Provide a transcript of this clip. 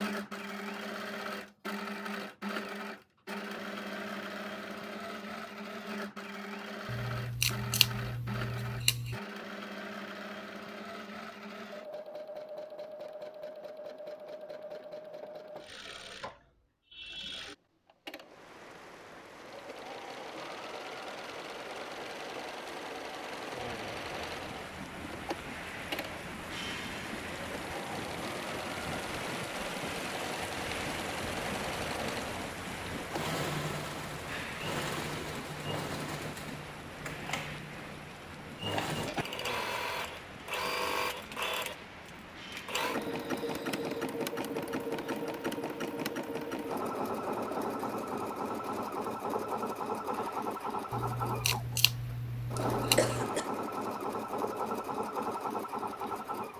(no speech)